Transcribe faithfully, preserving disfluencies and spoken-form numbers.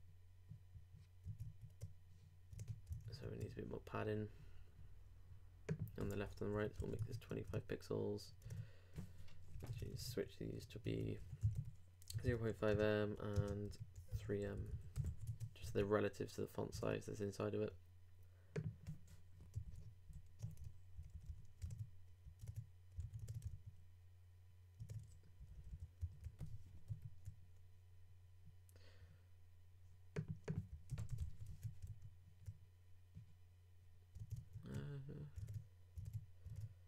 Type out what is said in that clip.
So it needs a bit more padding on the left and the right. So we'll make this twenty-five pixels. Actually switch these to be zero point five M and three M, just the relatives to the font size that's inside of it.